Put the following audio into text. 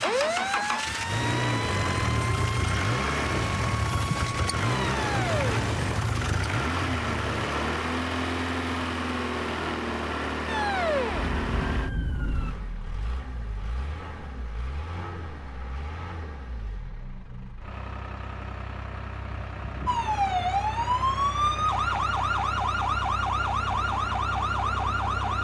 (no speech)